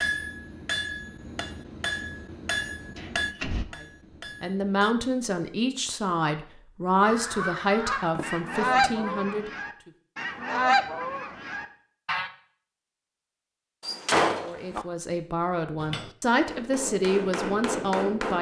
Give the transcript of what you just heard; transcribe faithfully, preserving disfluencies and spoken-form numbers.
And the mountains on each side rise to the height of from fifteen hundred to or it was a borrowed one. The site of the city was once owned by